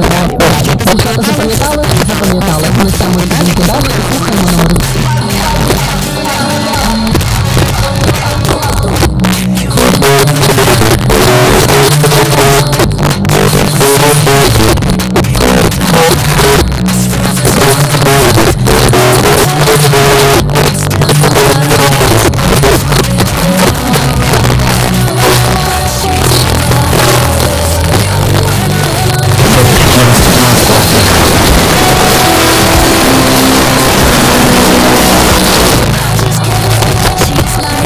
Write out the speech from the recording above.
Запам'ятали, ми саме кидали і слухаємо номер.